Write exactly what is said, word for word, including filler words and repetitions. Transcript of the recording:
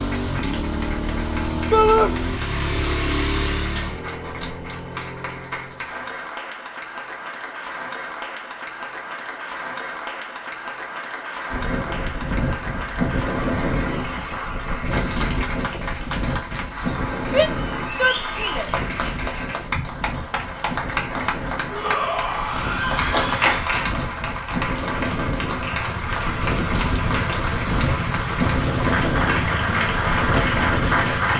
Philip! It's just Enid.